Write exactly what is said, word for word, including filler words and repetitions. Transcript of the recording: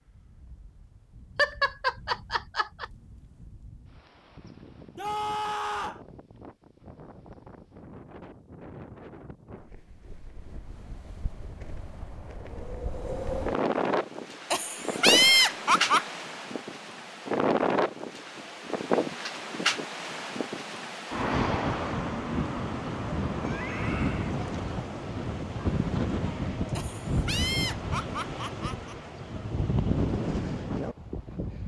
(no speech)